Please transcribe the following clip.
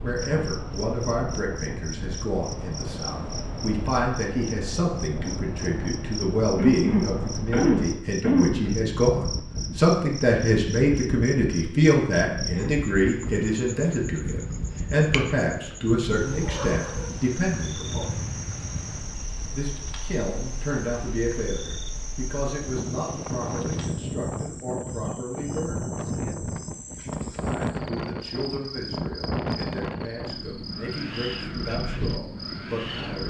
Wherever one of our brickmakers has gone in the South, we find that he has something to contribute to the well-being of the community into which he has gone. Something that has made the community feel that, in a degree, it is indebted to him, and perhaps, to a certain extent, dependent upon him. This kiln turned out to be a failure, because it was not properly constructed or properly burned. With the children of Israel in their Damascus, making bricks without straw, but